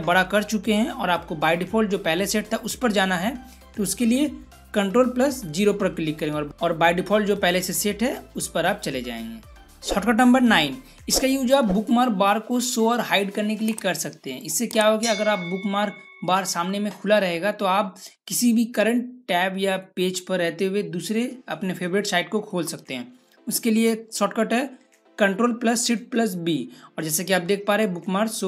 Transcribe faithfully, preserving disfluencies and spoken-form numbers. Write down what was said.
बड़ा कर चुके हैं और आपको बाय डिफ़ॉल्ट जो पहले सेट था उस पर जाना है, तो उसके लिए कंट्रोल प्लस जीरो पर क्लिक करेंगे और बाय डिफ़ॉल्ट जो पहले से सेट है उस पर आप चले जाएंगे। शॉर्टकट नंबर नाइन, इसका यूज आप बुकमार्क बार को शो और हाइड करने के लिए कर सकते हैं। इससे क्या होगा, अगर आप बुकमार्क बार सामने में खुला रहेगा तो आप किसी भी करंट टैब या पेज पर रहते हुए दूसरे अपने फेवरेट साइट को खोल सकते हैं। उसके लिए शॉर्टकट है control plus shift plus B, और जैसे कि आप देख पा रहे हैं बुकमार्क शो